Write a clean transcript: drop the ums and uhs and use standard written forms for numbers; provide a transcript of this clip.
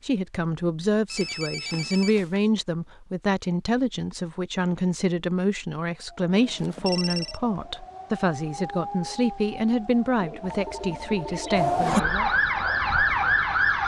She had come to observe situations and rearrange them with that intelligence of which unconsidered emotion or exclamation formed no part. The Fuzzies had gotten sleepy and had been bribed with XD3 to stay up a little while.